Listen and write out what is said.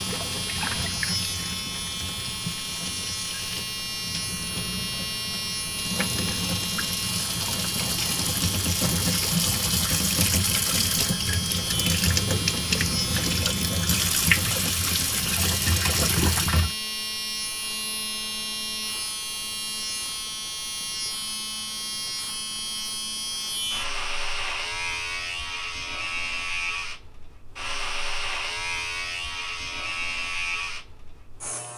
(no speech)